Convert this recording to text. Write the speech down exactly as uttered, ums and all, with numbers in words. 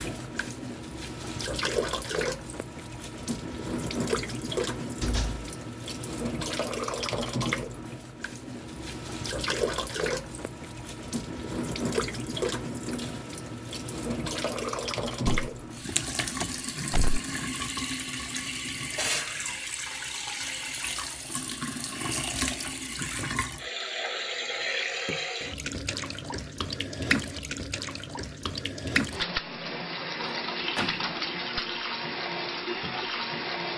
(no speech)